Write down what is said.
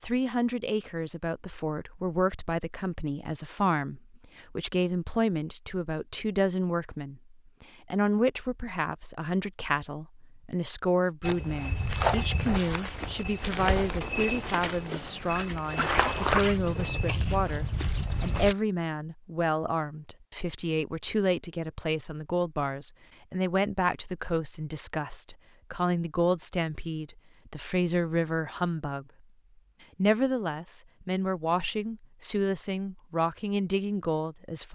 300 acres about the fort were worked by the company as a farm, which gave employment to about 24 workmen, and on which were perhaps 100 cattle and a score of brood mares. Each canoe should be provided with 30 fathoms of strong line for towing over swift water, and every man well armed. 58 were too late to get a place on the gold bars, and they went back to the coast in disgust, calling the gold stampede the Fraser River humbug. Nevertheless, men were washing, sluicing, rocking, and digging gold as